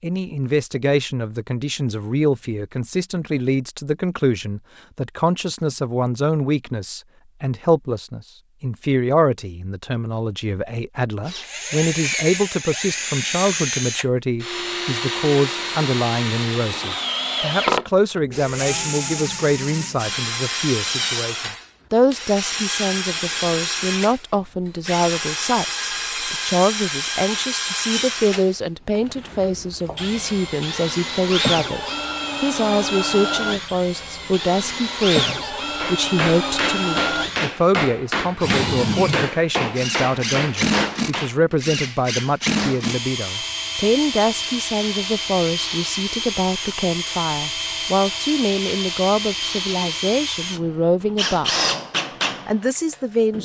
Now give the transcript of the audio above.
Any investigation of the conditions of real fear consistently leads to the conclusion that consciousness of one's own weakness and helplessness, inferiority in the terminology of A. Adler, when it is able to persist from childhood to maturity, is the cause underlying the neuroses. Perhaps closer examination will give us greater insight into the fear situation. Those dusky sands of the forest were not often desirable sights. The child was as anxious to see the feathers and painted faces of these heathens as if they were brothers. His eyes were searching the forests for dusky forms, which he hoped to meet. The phobia is comparable to a fortification against outer danger, which is represented by the much-feared libido. 10 dusky sons of the forest were seated about the campfire, while 2 men in the garb of civilization were roving about. And this is the venge